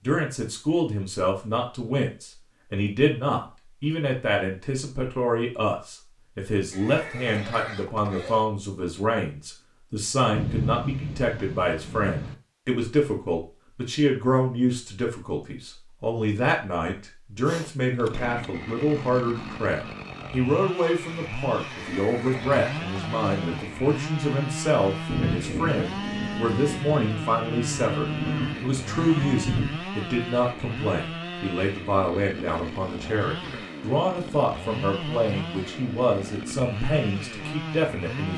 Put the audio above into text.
Durrance had schooled himself not to wince, and he did not, even at that anticipatory us. If his left hand tightened upon the thongs of his reins, the sign could not be detected by his friend. It was difficult, but she had grown used to difficulties. Only that night, Durrance made her path a little harder to tread. He rode away from the park with the old regret in his mind that the fortunes of himself and his friend were this morning finally severed. It was true music. It did not complain. He laid the violin down upon the chair, drawing a thought from her playing which he was at some pains to keep definite in his